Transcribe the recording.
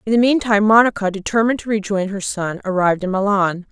In the meantime, Monica, determined to rejoin her son, arrived in Milan.